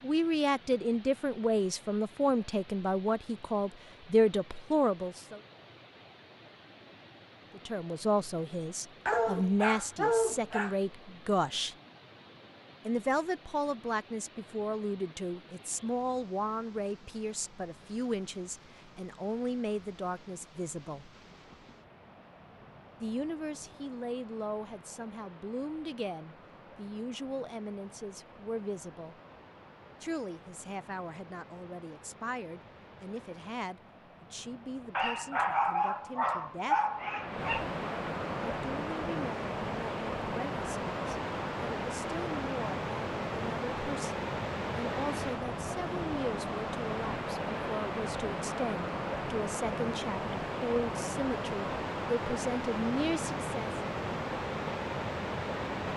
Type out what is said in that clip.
We reacted in different ways from the form taken by what he called their deplorable, the term was also his, of nasty, second-rate gush. In the velvet pall of blackness before alluded to, its small, wan ray pierced but a few inches and only made the darkness visible. The universe he laid low had somehow bloomed again. The usual eminences were visible. Truly, his half-hour had not already expired, and if it had, would she be the person to conduct him to death? But do we remember that it was still more than another person, and also that several years were to elapse before it was to extend to a second chapter, cold symmetry that presented near success